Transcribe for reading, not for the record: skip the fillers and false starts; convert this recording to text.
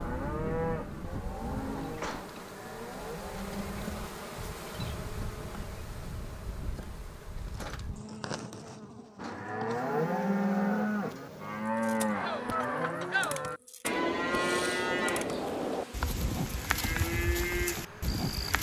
(no speech)